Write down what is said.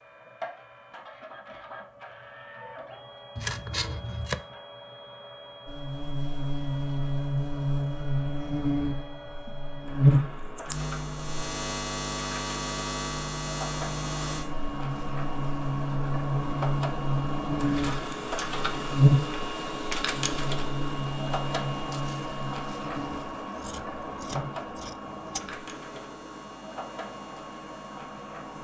(no speech)